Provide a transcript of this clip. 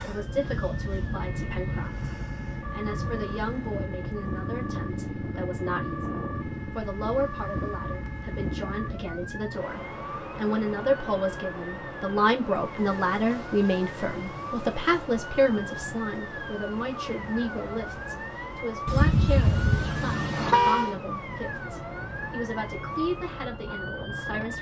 it was difficult to reply to Pencroft. And as for the young boy making another attempt, that was not easy, for the lower part of the ladder had been drawn again into the door, and when another pull was given, the line broke and the ladder remained firm, while the pathless pyramids of slime where the mitred negro lifts to his black chariot in the clash of abominable gifts. He was about to cleave the head of the animal when Cyrus